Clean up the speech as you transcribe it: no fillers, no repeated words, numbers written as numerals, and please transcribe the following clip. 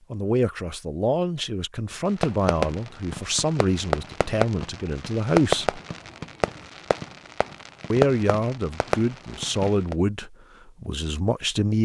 On the way across the lawn, she was confronted by Arnold, who for some reason was determined to get into the house. A square yard of good, solid wood was as much to me